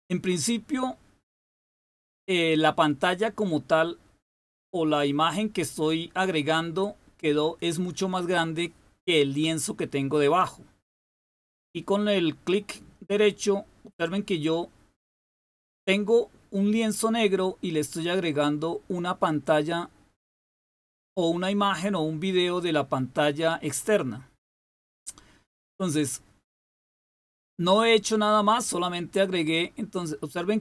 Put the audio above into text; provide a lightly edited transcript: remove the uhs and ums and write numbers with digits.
En principio, la pantalla como tal o la imagen que estoy agregando es mucho más grande que el lienzo que tengo debajo. Y con el clic derecho, observen que yo tengo un lienzo negro y le estoy agregando una pantalla o una imagen o un video de la pantalla externa. Entonces, no he hecho nada más, solamente agregué. Entonces, observen